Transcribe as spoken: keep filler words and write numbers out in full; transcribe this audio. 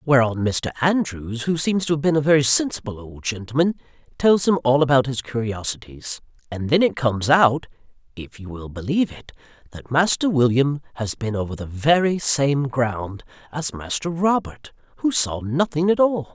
whereon Mister Andrews, who seems to have been a very sensible old gentleman, tells him all about his curiosities. And then it comes out, if you will believe it, that Master William has been over the very same ground as Master Robert, who saw nothing at all.